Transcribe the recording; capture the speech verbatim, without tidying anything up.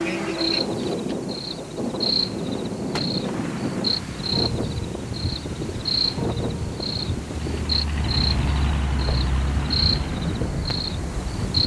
(no speech)